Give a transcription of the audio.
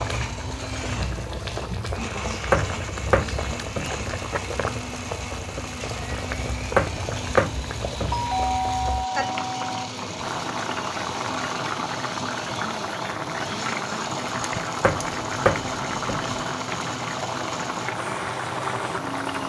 (no speech)